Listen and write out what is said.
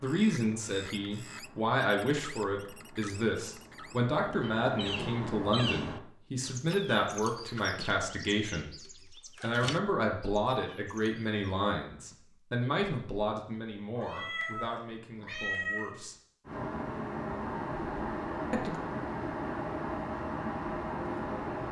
The reason, said he, why I wish for it is this. When Dr. Madden came to London, he submitted that work to my castigation, and I remember I blotted a great many lines, and might have blotted many more without making the poem worse.